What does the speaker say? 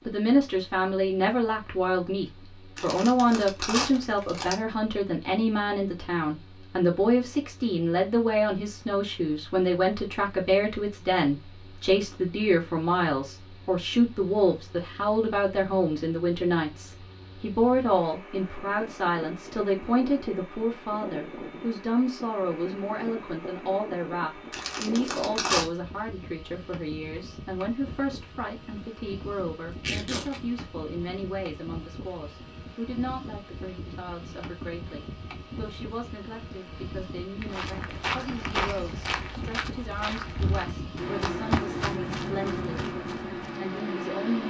But the minister's family never lacked wild meat, for Onawandah proved himself a better hunter than any man in the town, and the boy of 16 led the way on his snowshoes when they went to track a bear to its den, chase the deer for miles, or shoot the wolves that howled about their homes in the winter nights. He bore it all in proud silence till they pointed to the poor father, whose dumb sorrow was more eloquent than all their wrath. Eunice also was a hardy creature for her years, and when her first fright and fatigue were over, made herself useful in many ways among the squaws, who did not like the pretty child suffer greatly, though she was neglected because they knew no better. Cousin Eddie Rhodes stretched his arms to the west, where the sun was setting splendidly, and knew his own